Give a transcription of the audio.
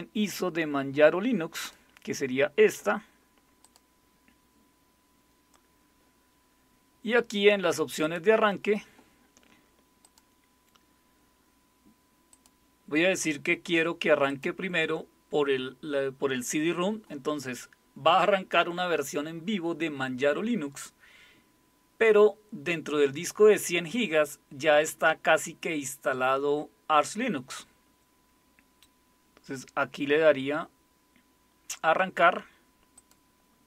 ISO de Manjaro Linux, que sería esta. Y aquí en las opciones de arranque voy a decir que quiero que arranque primero por el CD-ROM. Entonces va a arrancar una versión en vivo de Manjaro Linux, pero dentro del disco de 100 GB ya está casi que instalado Arch Linux. Entonces aquí le daría arrancar.